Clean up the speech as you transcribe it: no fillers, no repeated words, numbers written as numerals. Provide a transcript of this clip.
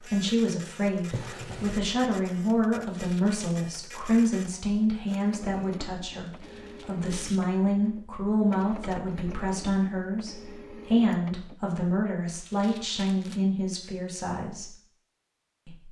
and she was afraid, with a shuddering horror of the merciless, crimson-stained hands that would touch her, of the smiling, cruel mouth that would be pressed on hers, and of the murderous light shining in his fierce eyes.